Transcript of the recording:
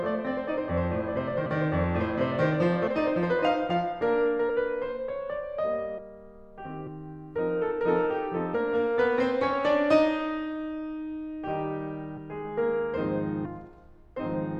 (no speech)